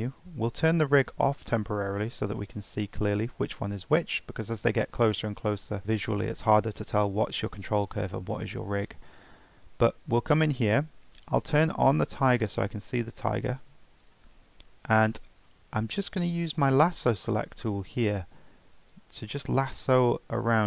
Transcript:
We'll turn the rig off temporarily so that we can see clearly which one is which, because as they get closer and closer visually it's harder to tell what's your control curve and what is your rig. But we'll come in here, I'll turn on the tiger so I can see the tiger, and I'm just going to use my lasso select tool here to just lasso around